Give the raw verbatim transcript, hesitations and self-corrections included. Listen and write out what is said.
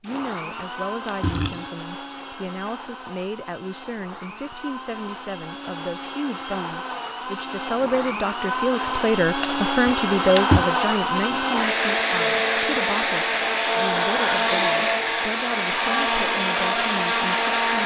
You know, as well as I do, gentlemen, the analysis made at Lucerne in fifteen seventy-seven of those huge bones, which the celebrated Doctor Felix Plater affirmed to be those of a giant nineteen feet high. Tito Bacchus, the invader of Gaul, dug out of a sand pit in the Dauphine in sixteen